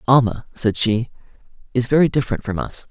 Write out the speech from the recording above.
"Alma," said she, "is very different from us.